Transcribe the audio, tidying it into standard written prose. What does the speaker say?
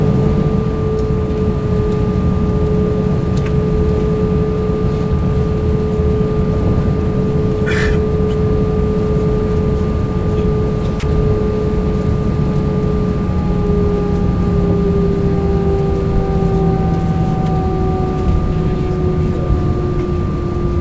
(no speech)